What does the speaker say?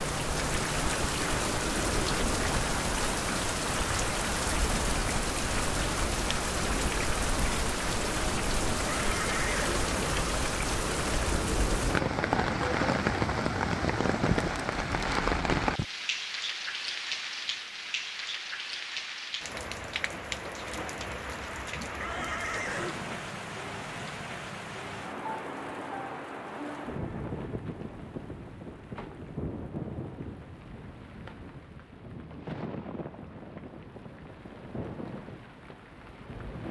(no speech)